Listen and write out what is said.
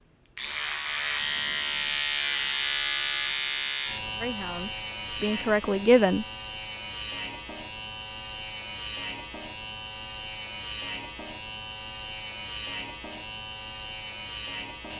Greyhounds being correctly given.